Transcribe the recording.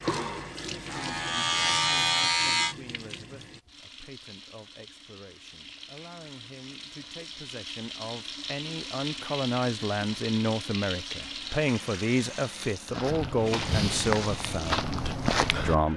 Queen Elizabeth a patent of exploration, allowing him to take possession of any uncolonized lands in North America, paying for these 1/5 of all gold and silver found. Drama.